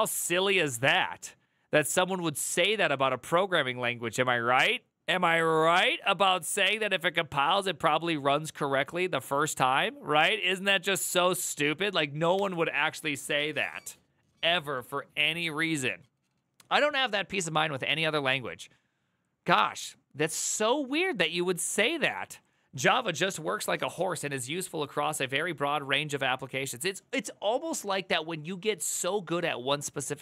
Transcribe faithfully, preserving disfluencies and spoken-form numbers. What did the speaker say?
How silly is that? That someone would say that about a programming language. Am I right? Am I right about saying that if it compiles, it probably runs correctly the first time, right? Isn't that just so stupid? Like, no one would actually say that ever for any reason. I don't have that peace of mind with any other language. Gosh, that's so weird that you would say that. Java just works like a horse and is useful across a very broad range of applications. It's, it's almost like that when you get so good at one specific